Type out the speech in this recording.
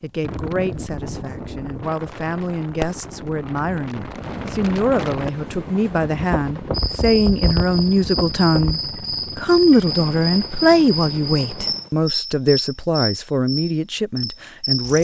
It gave great satisfaction, and while the family and guests were admiring it, Signora Vallejo took me by the hand, saying in her own musical tongue, "Come, little daughter, and play while you wait." Most of their supplies for immediate shipment and